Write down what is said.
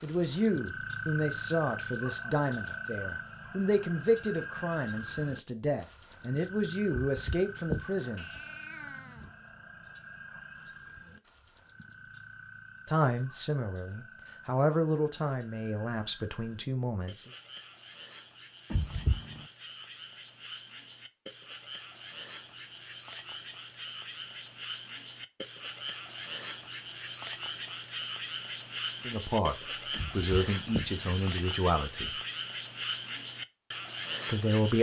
It was you whom they sought for this diamond affair, whom they convicted of crime and sentenced to death, and it was you who escaped from the prison. Time, similarly, however little time may elapse between two moments, apart, preserving each its own individuality. Because there will be